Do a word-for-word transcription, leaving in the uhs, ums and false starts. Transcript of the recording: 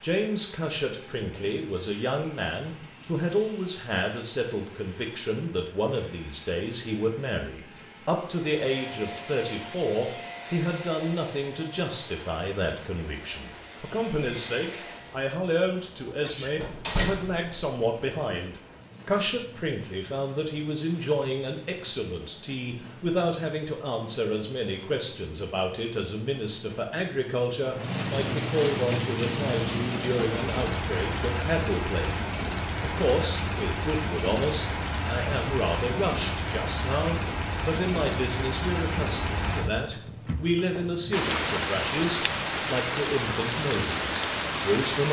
James Cushat Prinkly was a young man who had always had a settled conviction that one of these days he would marry. Up to the age of thirty-four, he had done nothing to justify that conviction. For company's sake, I hallooed to Esme, who had lagged somewhat behind. Cushat Prinkly found that he was enjoying an excellent tea without having to answer as many questions about it as a Minister for Agriculture might be called on to reply to during an outbreak of cattle plague. Of course, with Goodwood honest, I am rather rushed just now, but in my business we're accustomed to that. We live in a series of rushes, like the infant Moses. Bruce